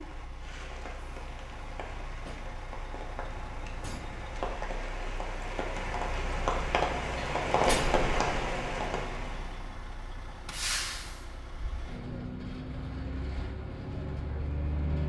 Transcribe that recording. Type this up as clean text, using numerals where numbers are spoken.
(no speech)